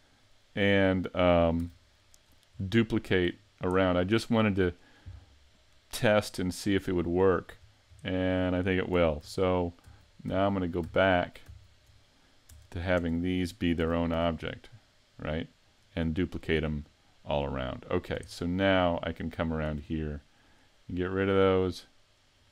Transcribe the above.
and duplicate around. I just wanted to test and see if it would work, and I think it will. So now I'm going to go back to having these be their own object, right, and duplicate them all around. Okay, so now I can come around here and get rid of those,